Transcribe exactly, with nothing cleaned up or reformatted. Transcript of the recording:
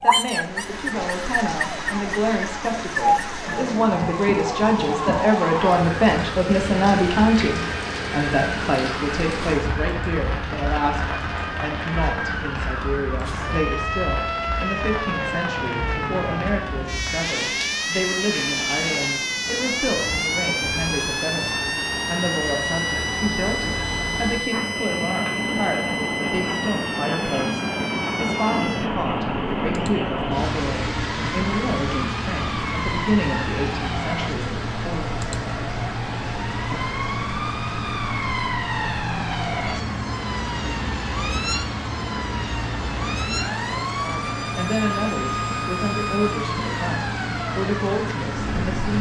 That man with the two dollar panama and the glaring spectacles is one of the greatest judges that ever adorned the bench of Missinaba County. And that fight will take place right here in Alaska, and not in Siberia. Later still, in the fifteenth century, before America was discovered, they were living in Ireland. It was built in the reign of Henry the seventh, and the royal subject who built it had the king's coat of arms carved with the big stone fireplace. His father fought under the Great Duke of Marlborough in the war against France at the beginning of the eighteenth century. And then another was under orders from the front, were the goldsmiths and the